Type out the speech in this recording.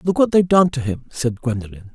"Look what they've done to him," said Gwendolen.